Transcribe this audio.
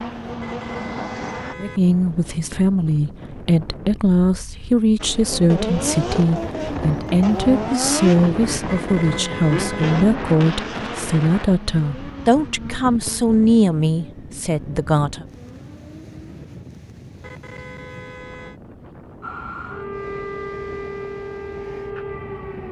Begging with his family, and at last he reached a certain city and entered the service of a rich house owner called Sthuladatta. "Don't come so near me," said the garter.